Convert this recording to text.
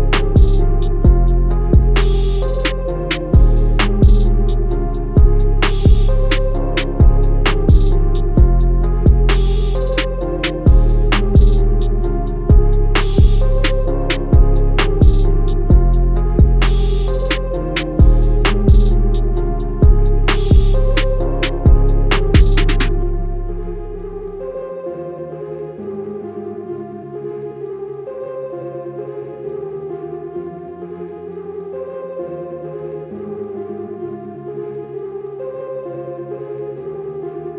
(no speech)